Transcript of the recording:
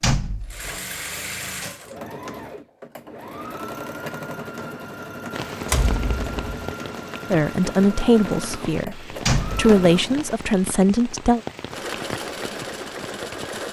And unattainable sphere, to relations of transcendent